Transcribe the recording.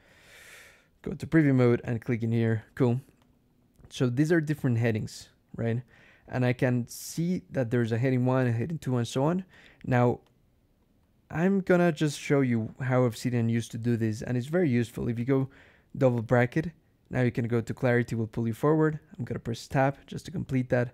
Go to preview mode and click in here. Cool. So these are different headings, right? And I can see that there's a heading 1, a heading 2, and so on. Now, I'm gonna just show you how Obsidian used to do this, and it's very useful. If you go double bracket, now you can go to clarity, will pull you forward. I'm gonna press tab just to complete that.